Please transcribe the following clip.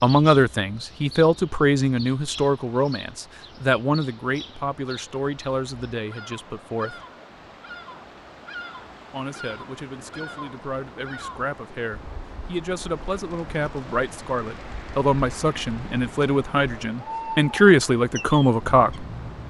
Among other things, he fell to praising a new historical romance that one of the great popular storytellers of the day had just put forth. On his head, which had been skillfully deprived of every scrap of hair, he adjusted a pleasant little cap of bright scarlet, held on by suction and inflated with hydrogen, and curiously like the comb of a cock.